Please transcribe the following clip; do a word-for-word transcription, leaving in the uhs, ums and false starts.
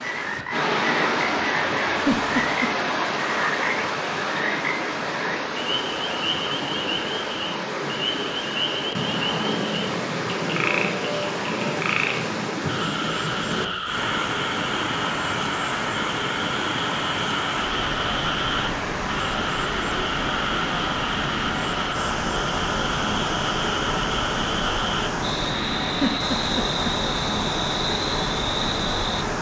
(no speech)